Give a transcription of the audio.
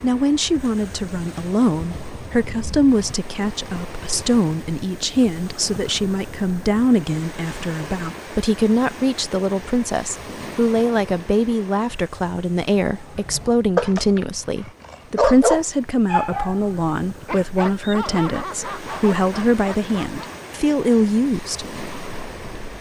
Now when she wanted to run alone, her custom was to catch up a stone in each hand so that she might come down again after a bout. But he could not reach the little princess, who lay like a baby laughter cloud in the air, exploding continuously. The princess had come out upon the lawn with one of her attendants, who held her by the hand. "Feel ill-used,"